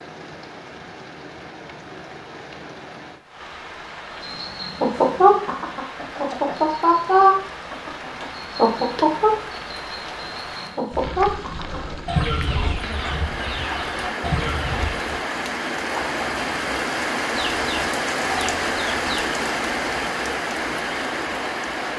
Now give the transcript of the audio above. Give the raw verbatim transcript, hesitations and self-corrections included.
(no speech)